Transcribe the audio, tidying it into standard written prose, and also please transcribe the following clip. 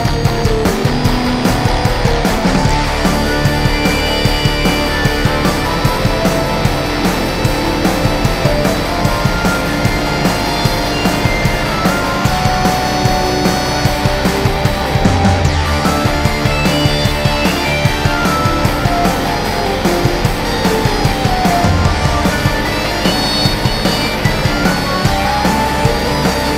(no speech)